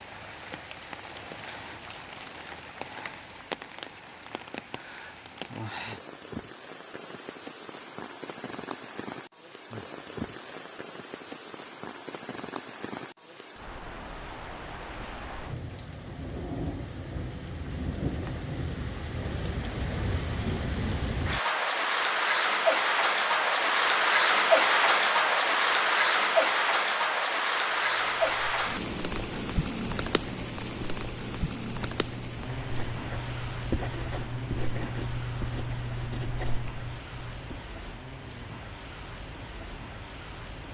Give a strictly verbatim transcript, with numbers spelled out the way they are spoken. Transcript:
(no speech)